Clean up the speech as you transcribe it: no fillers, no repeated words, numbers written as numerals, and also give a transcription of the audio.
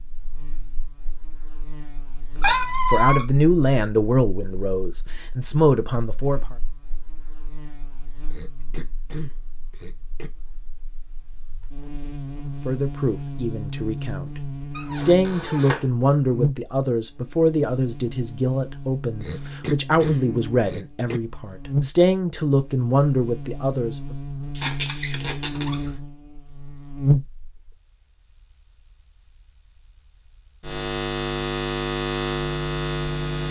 For out of the new land a whirlwind rose, and smote upon the forepart. Further proof even to recount, staying to look and wonder with the others before the others did his gillet open, which outwardly was red in every part, and staying to look and wonder with the others.